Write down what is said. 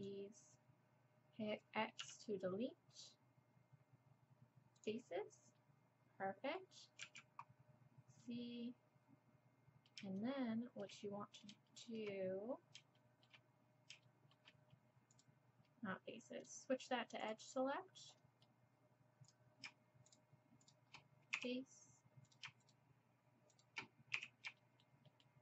these, hit X to delete, spaces, perfect, C, and then what you want to do, not faces, switch that to edge select, face,